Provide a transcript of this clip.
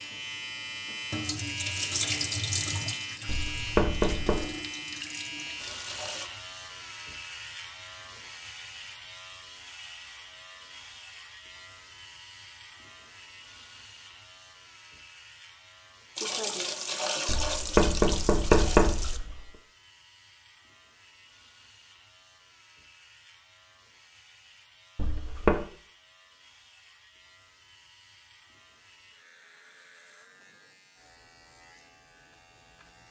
(no speech)